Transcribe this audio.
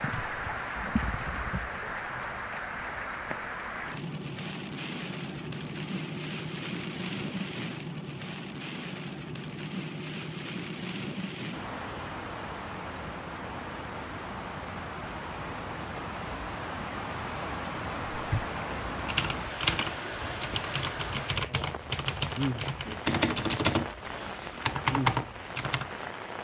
Mm. Mm.